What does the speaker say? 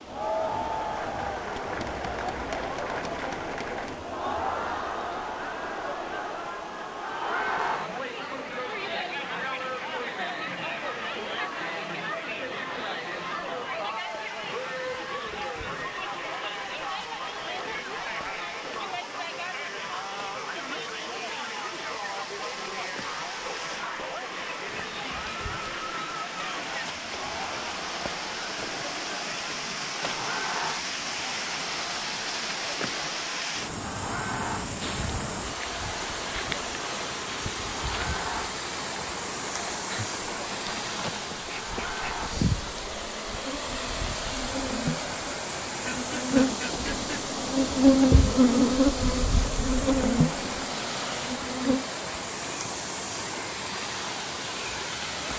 (no speech)